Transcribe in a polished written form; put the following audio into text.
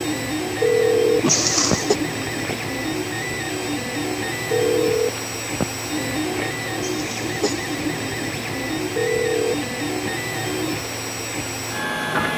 (no speech)